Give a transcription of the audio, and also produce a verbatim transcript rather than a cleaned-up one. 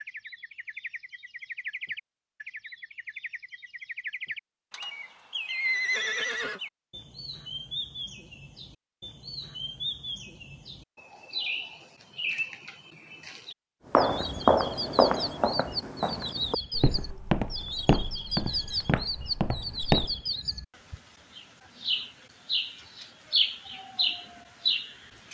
(no speech)